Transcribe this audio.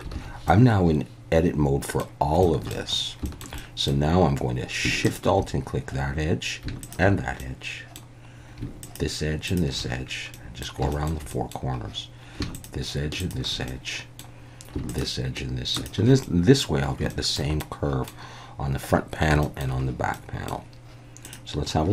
I'm now in edit mode for all of this. So now I'm going to Shift Alt and click that edge and that edge. This edge and this edge. And just go around the 4 corners. This edge and this edge. This edge and this edge. And this way I'll get the same curve on the front panel and on the back panel. So let's have a